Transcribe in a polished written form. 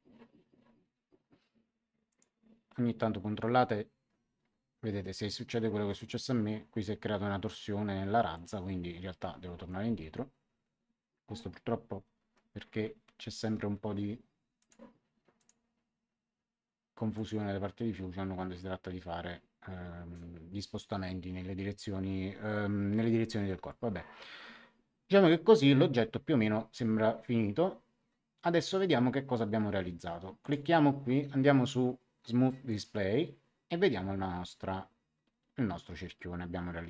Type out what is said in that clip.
Ogni tanto controllate, vedete, se succede quello che è successo a me, qui si è creata una torsione nella razza, quindi in realtà devo tornare indietro. Questo purtroppo perché c'è sempre un po' di confusione da parte di Fusion quando si tratta di fare gli spostamenti nelle direzioni del corpo. Vabbè, diciamo che così l'oggetto più o meno sembra finito. Adesso vediamo che cosa abbiamo realizzato. Clicchiamo qui, andiamo su Smooth Display e vediamo il nostro cerchione. Abbiamo realizzato